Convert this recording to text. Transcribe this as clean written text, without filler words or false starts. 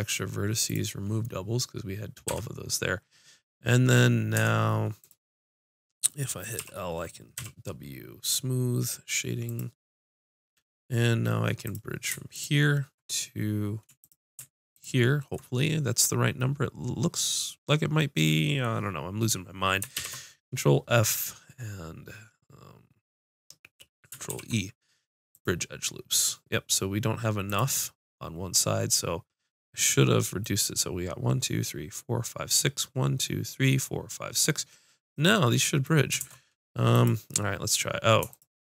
extra vertices, remove doubles because we had 12 of those there. And then now if I hit L, I can W smooth shading. And now I can bridge from here to here. Hopefully that's the right number. It looks like it might be. I don't know. I'm losing my mind. Control F and Control E. Bridge edge loops. Yep. So we don't have enough on one side. So I should have reduced it. So we got 1, 2, 3, 4, 5, 6. 1, 2, 3, 4, 5, 6. No, these should bridge. All right, let's try. Oh,